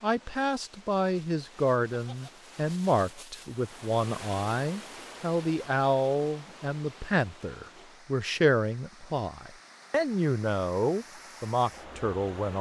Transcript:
I passed by his garden, and marked with one eye how the owl and the panther were sharing pie. "And you know," the Mock Turtle went